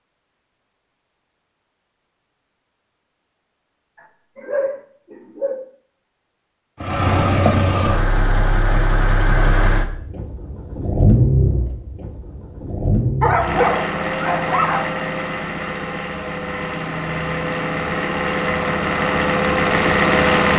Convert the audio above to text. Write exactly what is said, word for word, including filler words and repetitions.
(no speech)